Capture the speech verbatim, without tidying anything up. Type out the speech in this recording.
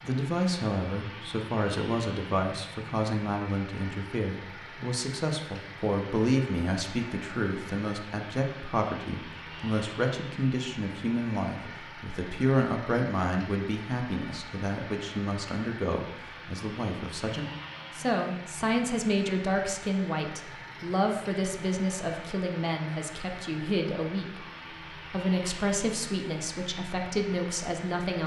The device, however, so far as it was a device for causing Madeline to interfere, was successful, for, believe me, I speak the truth, the most abject poverty, the most wretched condition of human life, with a pure and upright mind, would be happiness to that which she must undergo as the wife of such an... So, science has made your dark skin white. Love for this business of killing men has kept you hid a week. Of an expressive sweetness which affected Noakes as nothing else